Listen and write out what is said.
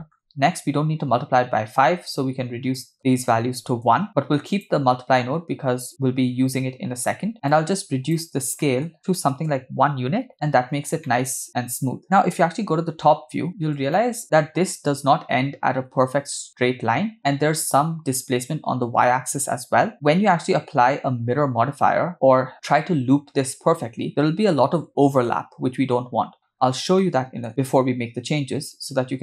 Next, we don't need to multiply it by 5, so we can reduce these values to 1, but we'll keep the multiply node because we'll be using it in a second. And I'll just reduce the scale to something like 1 unit, and that makes it nice and smooth. Now, if you actually go to the top view, you'll realize that this does not end at a perfect straight line, and there's some displacement on the y-axis as well. When you actually apply a mirror modifier or try to loop this perfectly, there will be a lot of overlap, which we don't want. I'll show you that before we make the changes so that you can